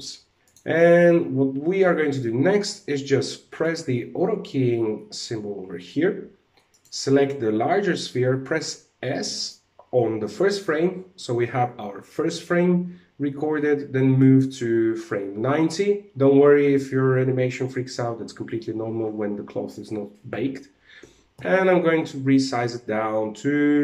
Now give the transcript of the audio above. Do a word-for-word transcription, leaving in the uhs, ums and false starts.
And what we are going to do next is just press the auto keying symbol over here, select the larger sphere, press S on the first frame, so we have our first frame recorded, then move to frame ninety. Don't worry if your animation freaks out, it's completely normal when the cloth is not baked. And I'm going to resize it down to